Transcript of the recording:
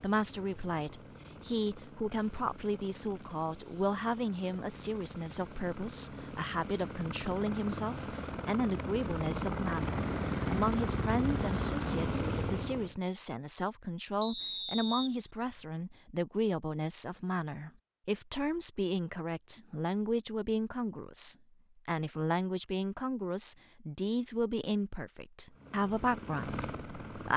The master replied, "He who can properly be so called will have in him a seriousness of purpose, a habit of controlling himself, and an agreeableness of manner. Among his friends and associates, the seriousness and the self-control, and among his brethren, the agreeableness of manner. If terms be incorrect, language will be incongruous. And if language be incongruous, deeds will be imperfect." Have a background.